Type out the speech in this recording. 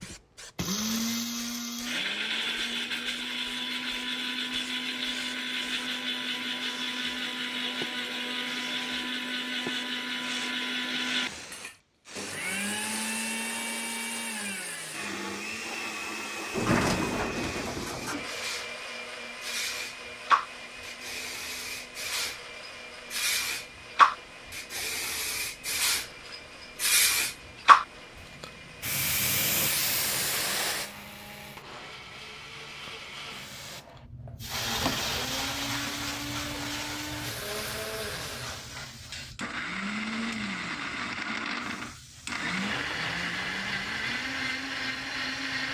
(no speech)